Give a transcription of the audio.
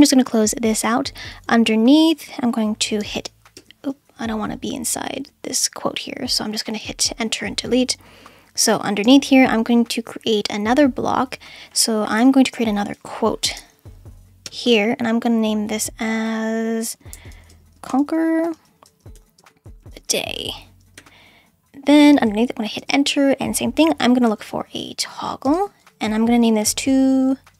just going to close this out. Underneath, I'm going to hit, I don't want to be inside this quote here, so I'm just going to hit enter and delete. So underneath here, I'm going to create another block. So I'm going to create another quote here, and I'm going to name this as Conquer the Day. Then underneath, I'm going to hit enter, and same thing, I'm going to look for a toggle, and I'm going to name this to